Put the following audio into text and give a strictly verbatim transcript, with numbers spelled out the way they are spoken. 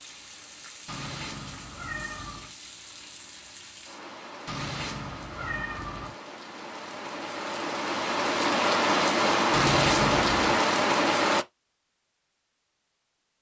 (no speech)